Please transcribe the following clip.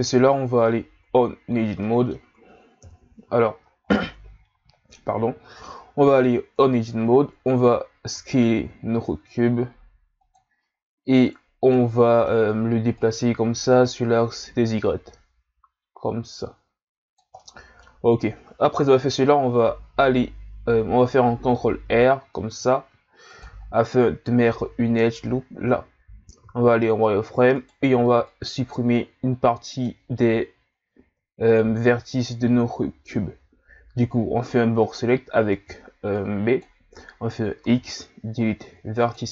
Et c'est là où on va aller on edit mode. Alors, pardon, on va aller on edit mode, on va scaler notre cube et on va le déplacer comme ça sur l'axe des Y, comme ça. Ok, après avoir fait cela, on va aller, on va faire un CTRL R comme ça, afin de mettre une edge loop là. On va aller en wireframe et on va supprimer une partie des vertices de notre cube. Du coup, on fait un box select avec B, on fait X, delete vertice